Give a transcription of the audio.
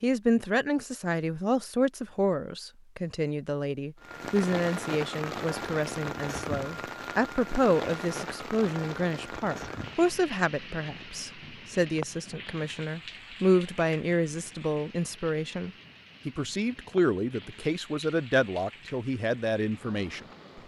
He has been threatening society with all sorts of horrors, continued the lady, whose enunciation was caressing and slow. Apropos of this explosion in Greenwich Park. Force of habit, perhaps, said the assistant commissioner, moved by an irresistible inspiration. He perceived clearly that the case was at a deadlock till he had that information.